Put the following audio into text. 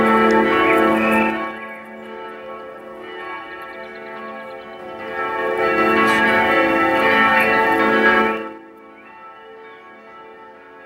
(no speech)